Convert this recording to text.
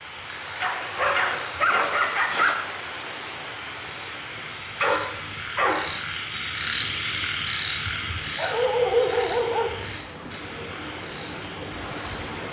(no speech)